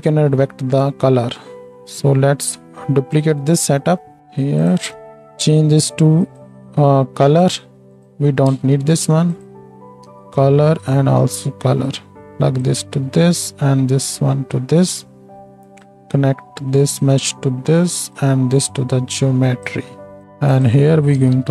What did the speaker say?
can advect the color. So let's duplicate this setup here, change this to color. We don't need this one, color and also color, like this to this and this one to this. Connect this mesh to this and this to the geometry, and here we're going to